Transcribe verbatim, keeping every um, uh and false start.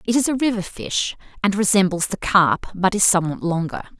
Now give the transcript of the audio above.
It is a river fish and resembles the carp but is somewhat longer.